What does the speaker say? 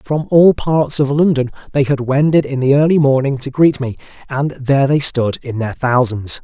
From all parts of London they had wended in the early morning to greet me, and there they stood in their thousands.